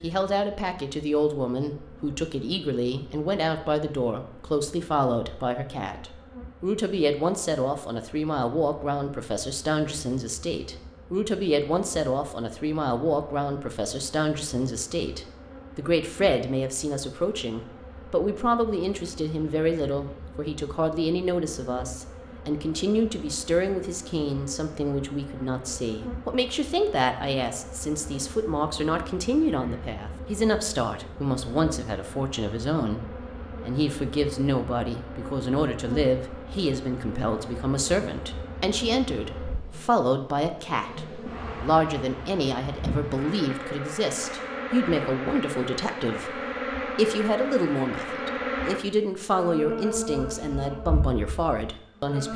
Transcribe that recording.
He held out a packet to the old woman, who took it eagerly and went out by the door, closely followed by her cat. Rouletabille at once set off on a 3-mile walk round Professor Stangerson's estate. The great Fred may have seen us approaching, but we probably interested him very little, for he took hardly any notice of us, and continued to be stirring with his cane something which we could not see. "What makes you think that?" I asked, "since these footmarks are not continued on the path?" "He's an upstart, who must once have had a fortune of his own, and he forgives nobody, because in order to live, he has been compelled to become a servant." And she entered, followed by a cat, larger than any I had ever believed could exist. "You'd make a wonderful detective, if you had a little more method, if you didn't follow your instincts and that bump on your forehead." On his